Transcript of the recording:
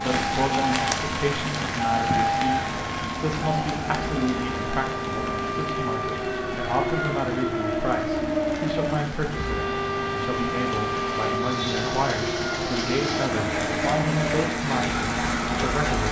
those broadband expectations now to be achieved, this must be absolutely impractical in a free market that often without a reasonable price, he shall find purchasers, and shall be able, by the money he acquires, to engage others to supply him with those commodities which are requisite